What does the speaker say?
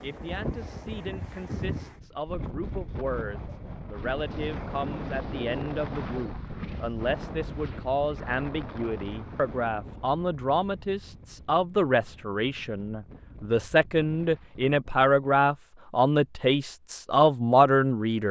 If the antecedent consists of a group of words, the relative comes at the end of the group, unless this would cause ambiguity. Paragraph on the dramatists of the Restoration. The second in a paragraph on the tastes of modern readers.